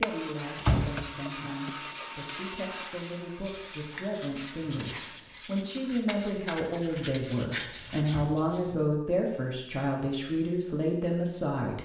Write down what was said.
Very relaxed sometimes, as she touched the little books with reverent fingers. When she remembered how old they were, and how long ago their first childish readers laid them aside,